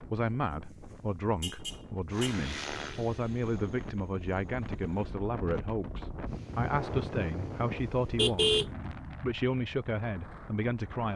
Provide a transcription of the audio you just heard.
Was I mad, or drunk, or dreaming, or was I merely the victim of a gigantic and most elaborate hoax? I asked Dustane how she thought he was, but she only shook her head and began to cry